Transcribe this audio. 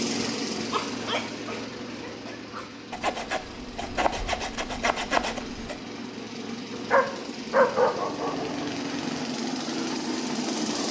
(no speech)